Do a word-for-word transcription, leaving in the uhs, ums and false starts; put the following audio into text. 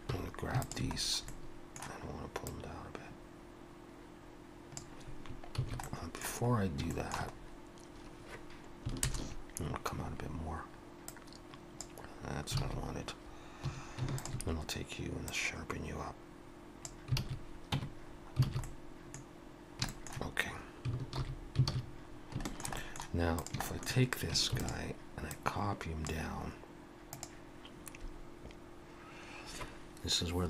I'm going to grab these. I don't want to pull them down a bit. Uh, before I do that, I'm going to come out a bit more. That's what I wanted. Then I'll take you and sharpen you up. Okay. Now, if I take this guy and I copy him down, this is where